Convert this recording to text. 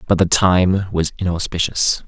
but the time was inauspicious.